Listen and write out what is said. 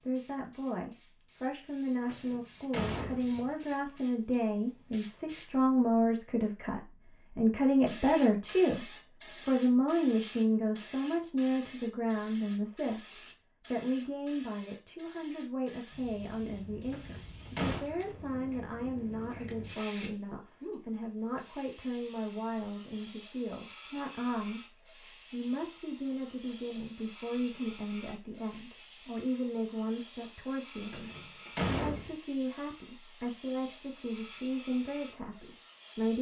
There's that boy, fresh from the national school, cutting more grass in a day than 6 strong mowers could have cut, and cutting it better, too, for the mowing machine goes so much nearer to the ground than the scythe that we gain by it 200 weight of hay on every acre. Is there a sign that I am not a good farmer enough, and have not quite turned my wild into field? Not I. You must begin at the beginning before you can end at the end, or even make one step towards the end. She likes to see you happy, as she likes to see the trees and birds happy. My